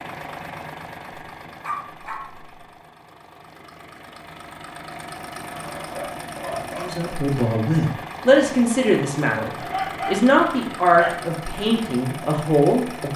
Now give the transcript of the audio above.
Let us consider this matter. Is not the art of painting a whole, a